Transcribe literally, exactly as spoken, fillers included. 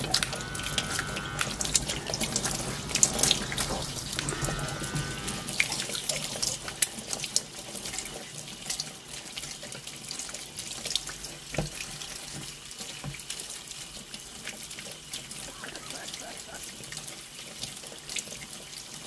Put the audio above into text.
(no speech)